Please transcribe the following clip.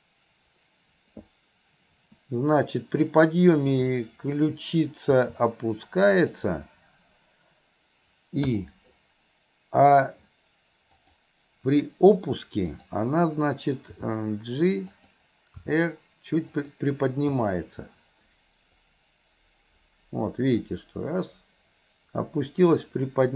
Значит, при подъеме ключица опускается, а при опуске она, значит, G, R чуть приподнимается. Вот, видите, что раз опустилась, приподнялась.